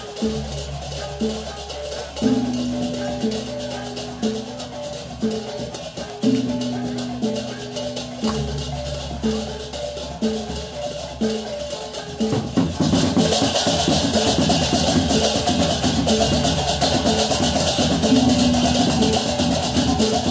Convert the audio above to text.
(no speech)